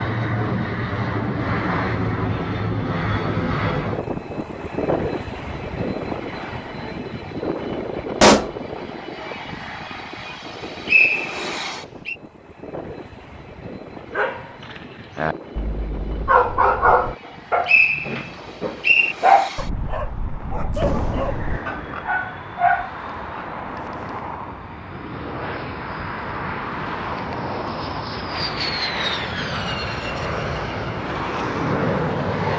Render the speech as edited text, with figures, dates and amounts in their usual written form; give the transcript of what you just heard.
(no speech)